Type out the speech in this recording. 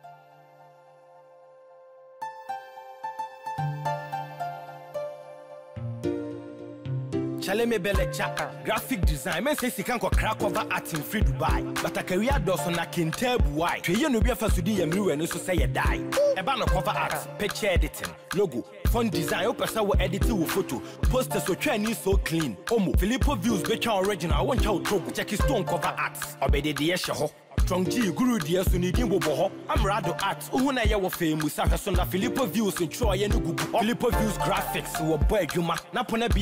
Chale me bele chaka graphic design men say sikan ko crack over art in free Dubai but a career does on a kintebu why twe no bia fasudi ya mriwe no so say ya die e ba no cover art picture editing logo font design o pesa wo edit wo photo posters so twa ni so clean omo Filippo views be cha original won cha togo check stone cover art obede de ye ho Strong G Guru dia so ni dimbo bo ho Amrado art uhu na ye wo famous aka so na Filippo views in Troy no gugu Filippo views graphics wo boy adwuma na pona